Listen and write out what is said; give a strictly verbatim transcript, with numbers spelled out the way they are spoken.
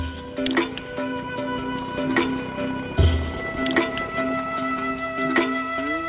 (no speech)